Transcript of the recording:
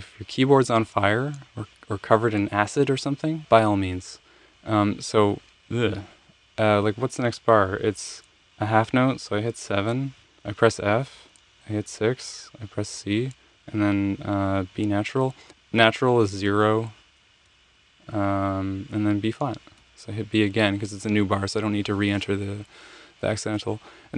If your keyboard's on fire or covered in acid or something, by all means. Like what's the next bar? It's a half note, so I hit 7, I press F, I hit 6, I press C, and then B natural. Natural is 0, and then B flat. So I hit B again because it's a new bar, so I don't need to re-enter the accidental.